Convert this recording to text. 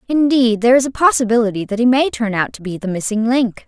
Indeed, there is a possibility that he may turn out to be the missing link.